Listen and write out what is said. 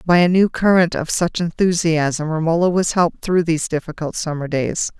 By a new current of such enthusiasm, Romola was helped through these difficult summer days.